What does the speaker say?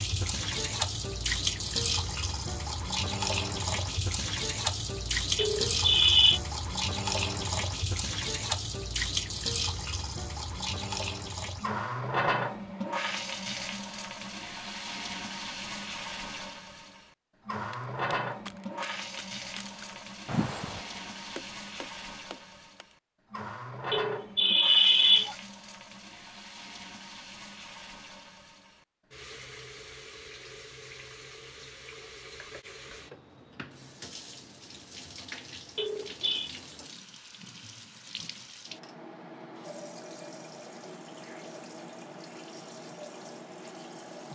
(no speech)